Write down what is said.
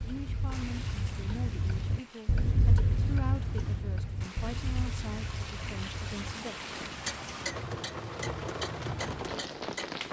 English Parliament and still more the English people had throughout been averse to them fighting alongside of the French against the Dutch.